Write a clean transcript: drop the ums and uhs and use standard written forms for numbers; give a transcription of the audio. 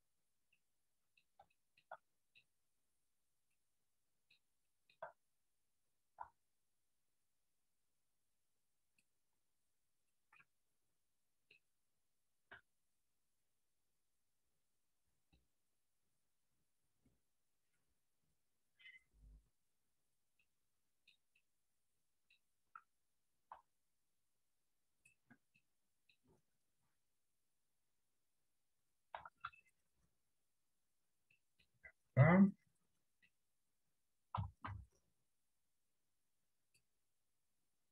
(no speech)